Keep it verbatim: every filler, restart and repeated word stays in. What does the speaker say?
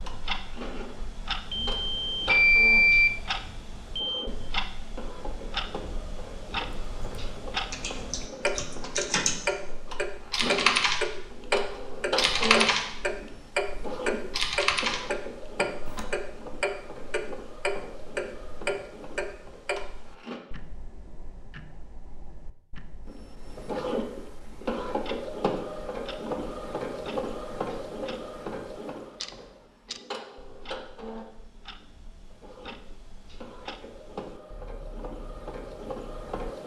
(no speech)